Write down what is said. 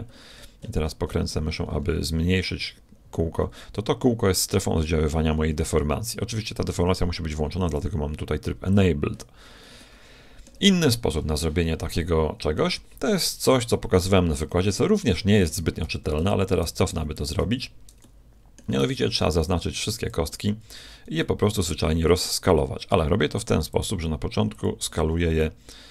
i teraz pokręcę myszą, aby zmniejszyć kółko, to kółko jest strefą oddziaływania mojej deformacji. Oczywiście ta deformacja musi być włączona, dlatego mam tutaj tryb Enabled. Inny sposób na zrobienie takiego czegoś, to jest coś, co pokazywałem na wykładzie, co również nie jest zbytnio czytelne, ale teraz cofnę, aby to zrobić. Mianowicie trzeba zaznaczyć wszystkie kostki i je po prostu zwyczajnie rozskalować. Ale robię to w ten sposób, że na początku skaluję je